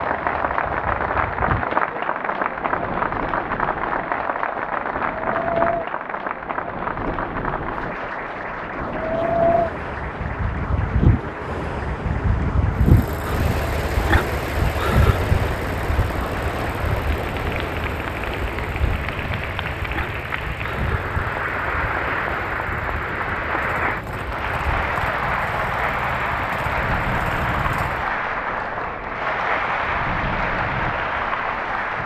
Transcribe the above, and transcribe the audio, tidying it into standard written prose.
(no speech)